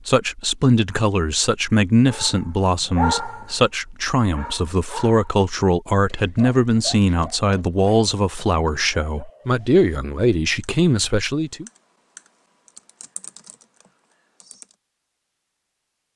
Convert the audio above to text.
Such splendid colors, such magnificent blossoms, such triumphs of the floricultural art had never been seen outside the walls of a flower show. My dear young lady, she came especially to...